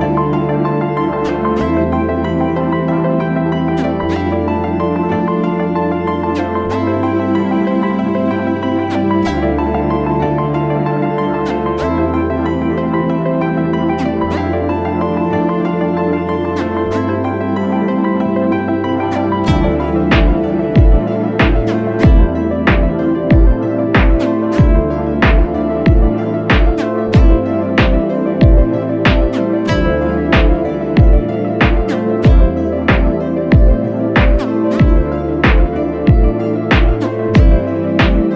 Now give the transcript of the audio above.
(no speech)